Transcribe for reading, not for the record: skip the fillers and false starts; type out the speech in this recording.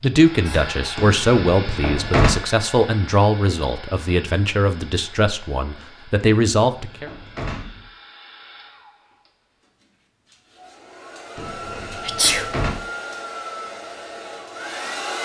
The Duke and Duchess were so well pleased with the successful and droll result of the adventure of the Distressed One that they resolved to carry.